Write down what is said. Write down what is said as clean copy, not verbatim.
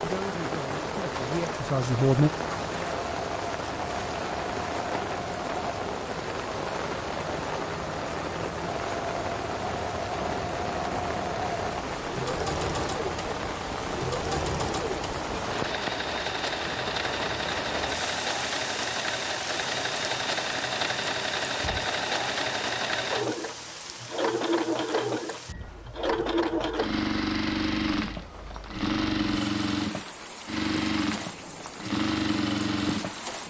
Die exercise coordinate.